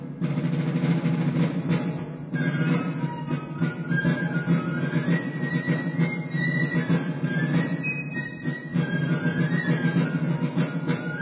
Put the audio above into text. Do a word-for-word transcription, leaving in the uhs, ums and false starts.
(no speech)